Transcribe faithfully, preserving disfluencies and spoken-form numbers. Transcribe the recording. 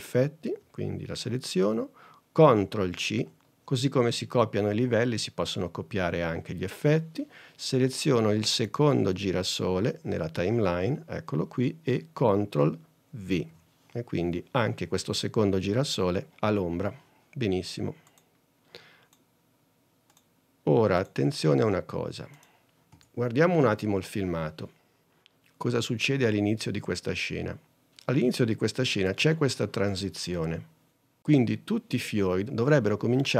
Effetti, quindi la seleziono, control C, così come si copiano i livelli si possono copiare anche gli effetti, seleziono il secondo girasole nella timeline, eccolo qui, e control V, e quindi anche questo secondo girasole ha l'ombra. Benissimo. Ora attenzione a una cosa, guardiamo un attimo il filmato. Cosa succede all'inizio di questa scena? All'inizio di questa scena c'è questa transizione, quindi tutti i fiori dovrebbero cominciare